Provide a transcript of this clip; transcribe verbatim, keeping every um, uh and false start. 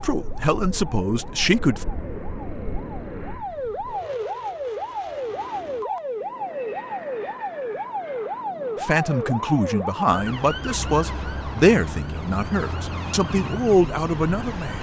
True, Helen supposed she could phantom conclusion behind, but this was their thinking, not hers. Something old out of another man.